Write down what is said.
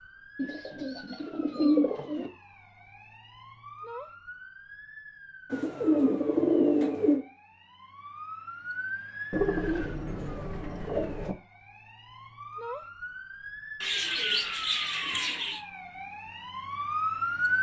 (no speech)